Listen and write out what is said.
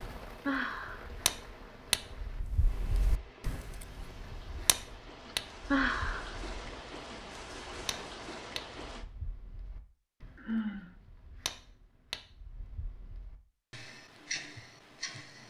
(no speech)